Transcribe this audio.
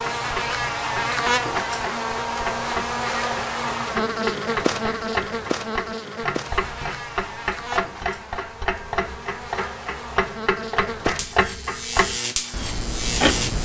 (no speech)